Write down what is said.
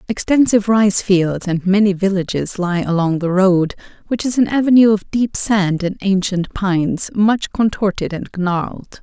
Extensive rice fields and many villages lie along the road, which is an avenue of deep sand and ancient pines, much contorted and gnarled.